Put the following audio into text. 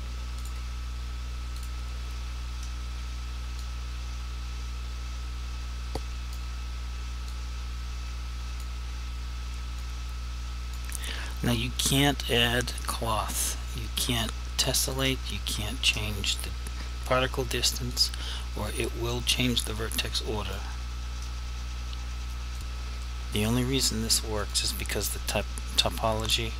Now you can't add cloth, you can't tessellate, you can't change the particle distance, or it will change the vertex order. The only reason this works is because the topology